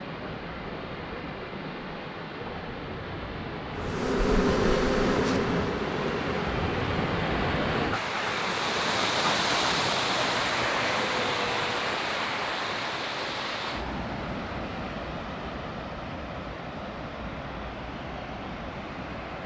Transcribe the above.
(no speech)